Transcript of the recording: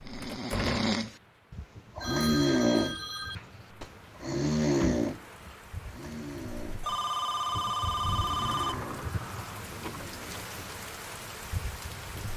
(no speech)